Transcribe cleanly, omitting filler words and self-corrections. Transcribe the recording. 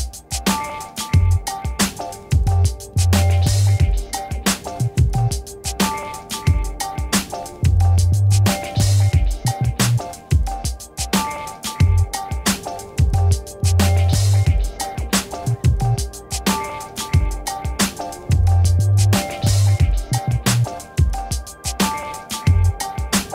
(no speech)